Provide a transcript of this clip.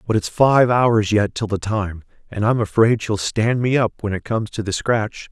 but it's 5 hours yet till the time, and I'm afraid she'll stand me up when it comes to the scratch.